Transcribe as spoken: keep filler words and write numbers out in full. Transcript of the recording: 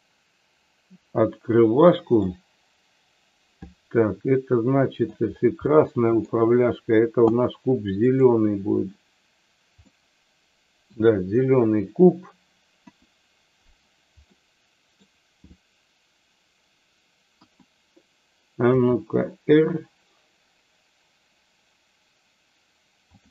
открывашку. Так, это значит, если красная управляшка, это у нас куб зеленый будет. Да, зеленый куб. А ну-ка, R.